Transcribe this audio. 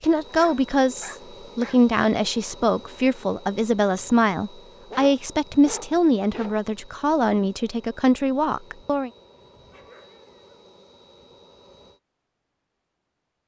cannot go because," looking down as she spoke, fearful of Isabella's smile, "I expect Miss Tilney and her brother to call on me to take a country walk."